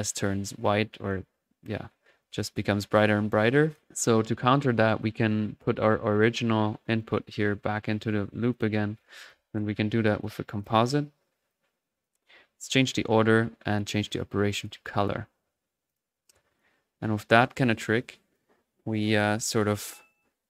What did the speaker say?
turns white, or yeah, just becomes brighter and brighter. So to counter that, we can put our original input here back into the loop again, and we can do that with a composite. Let's change the order and change the operation to color. And with that kind of trick, we sort of